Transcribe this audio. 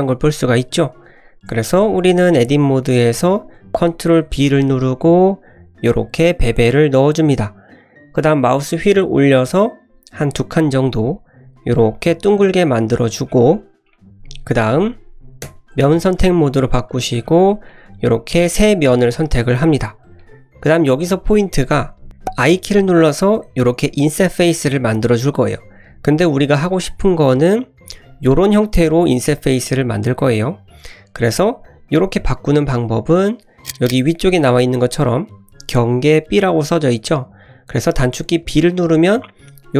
걸 볼 수가 있죠. 그래서 우리는 에딧 모드에서 컨트롤 B를 누르고 이렇게 베벨을 넣어줍니다. 그 다음 마우스 휠을 올려서 한 2칸 정도 이렇게 둥글게 만들어주고, 그 다음 면 선택 모드로 바꾸시고 이렇게 새 면을 선택을 합니다. 그 다음 여기서 포인트가 I키를 눌러서 이렇게 인셋 페이스를 만들어 줄 거예요. 근데 우리가 하고 싶은 거는 이런 형태로 인셋 페이스를 만들 거예요. 그래서 이렇게 바꾸는 방법은 여기 위쪽에 나와 있는 것처럼 경계 B라고 써져 있죠. 그래서 단축키 B를 누르면 이